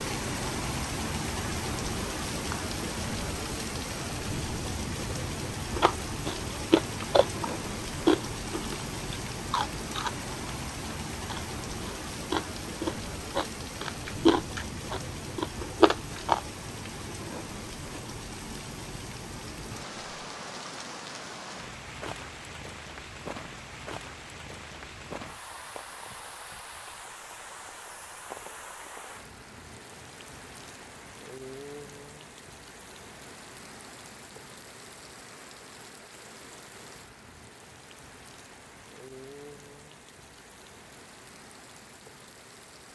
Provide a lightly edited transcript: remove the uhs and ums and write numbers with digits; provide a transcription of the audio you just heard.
(no speech)